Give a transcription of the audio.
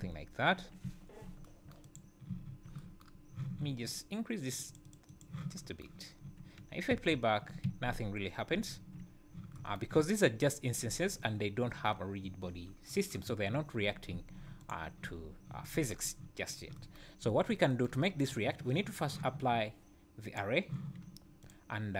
something like that. Let me just increase this just a bit. Now if I play back, nothing really happens because these are just instances and they don't have a rigid body system, so they are not reacting to physics just yet. So what we can do to make this react, we need to first apply the array, and